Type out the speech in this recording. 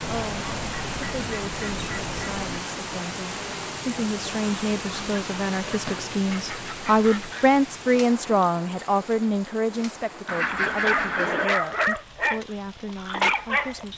Oh, it really seems to silence the phantom. Thinking his strange neighbor spoke of anarchistic schemes. I would France free and strong had offered an encouraging spectacle to the other peoples of Europe. Shortly after 9, on Christmas